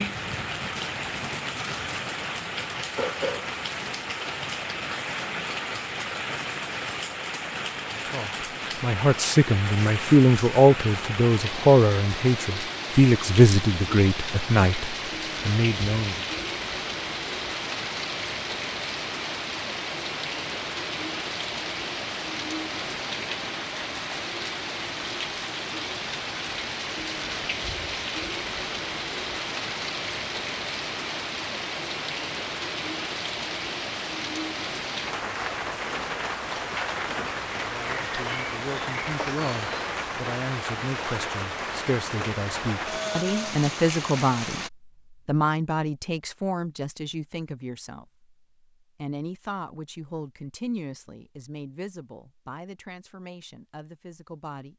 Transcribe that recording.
My heart sickened, and my feelings were altered to those of horror and hatred. Felix visited the grate at night, and made known but I answered no question. Scarcely did I speak. Body and a physical body. The mind-body takes form just as you think of yourself. And any thought which you hold continuously is made visible by the transformation of the physical body